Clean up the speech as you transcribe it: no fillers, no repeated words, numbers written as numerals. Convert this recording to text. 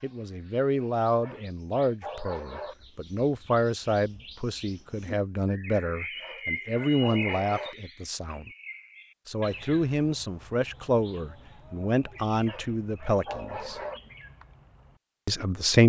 It was a very loud and large purr, but no fireside pussy could have done it better, and every one laughed at the sound. So I threw him some fresh clover and went on to the pelicans of the same